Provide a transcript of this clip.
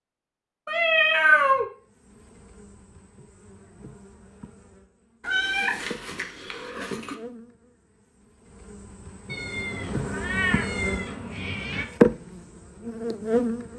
(no speech)